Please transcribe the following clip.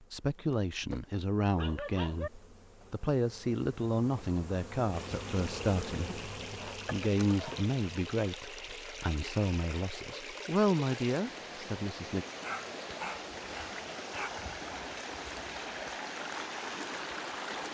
Speculation is a round game. The players see little or nothing of their cards at first starting. Gains may be great, and so may losses. "Well, my dear," said Mrs. Nick.